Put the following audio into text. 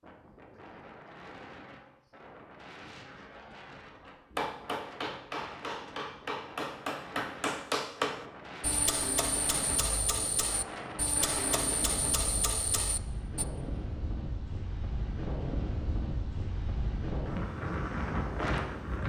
(no speech)